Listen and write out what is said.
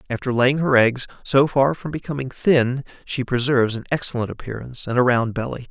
After laying her eggs, so far from becoming thin, she preserves an excellent appearance and a round belly.